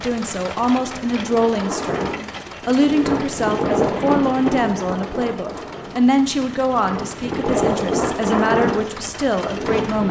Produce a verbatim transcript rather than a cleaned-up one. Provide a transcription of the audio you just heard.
doing so almost in a drolling strain, alluding to herself as a forlorn damsel in a play book, and then she would go on to speak of his interests as a matter which was still of great moment.